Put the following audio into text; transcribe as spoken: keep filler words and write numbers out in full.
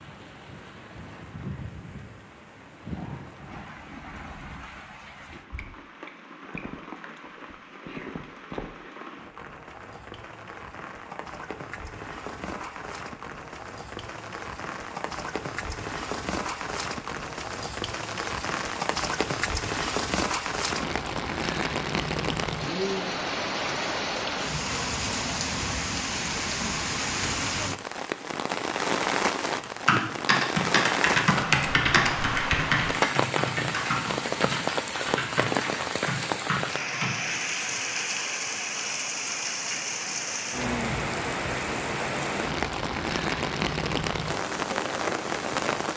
(no speech)